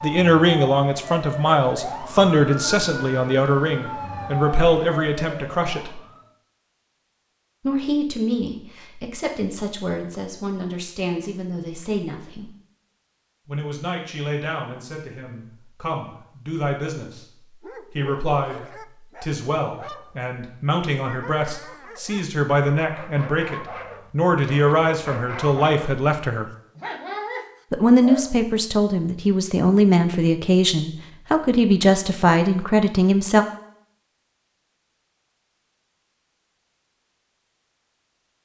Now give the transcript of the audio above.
The inner ring along its front of miles thundered incessantly on the outer ring, and repelled every attempt to crush it. Nor heed to me, except in such words as one understands even though they say nothing. When it was night, she lay down and said to him, "Come, do thy business." He replied, "'Tis well," and, mounting on her breast, seized her by the neck and brake it, nor did he arise from her till life had left her. But when the newspapers told him that he was the only man for the occasion, how could he be justified in crediting himself?